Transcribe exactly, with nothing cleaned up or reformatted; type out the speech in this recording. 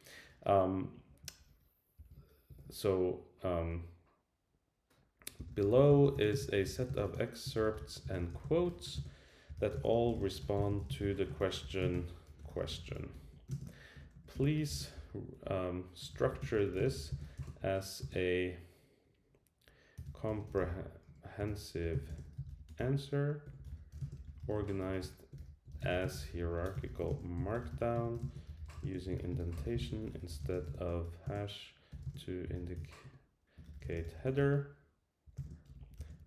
Um, so um, below is a set of excerpts and quotes that all respond to the question question. Please um, structure this as a comprehensive answer organized as hierarchical markdown using indentation instead of hash to indicate header.